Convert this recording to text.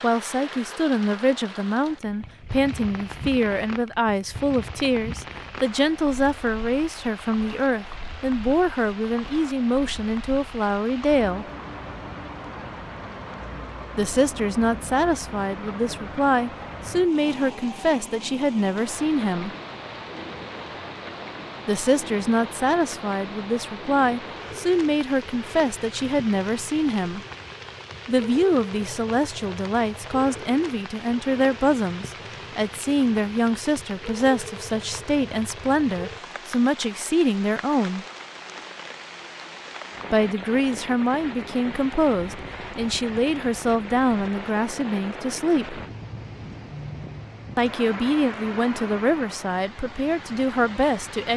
While Psyche stood on the ridge of the mountain, panting with fear and with eyes full of tears, the gentle Zephyr raised her from the earth and bore her with an easy motion into a flowery dale. The sisters, not satisfied with this reply, soon made her confess that she had never seen him. The sisters, not satisfied with this reply, soon made her confess that she had never seen him. The view of these celestial delights caused envy to enter their bosoms, at seeing their young sister possessed of such state and splendor, so much exceeding their own. By degrees her mind became composed, and she laid herself down on the grassy bank to sleep. Psyche obediently went to the riverside, prepared to do her best to